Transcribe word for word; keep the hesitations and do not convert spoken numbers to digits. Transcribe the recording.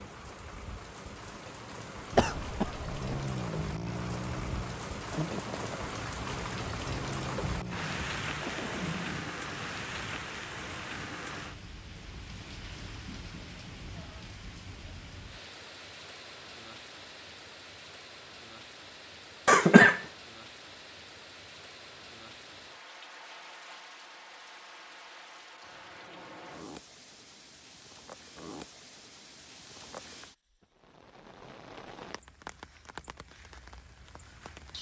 (no speech)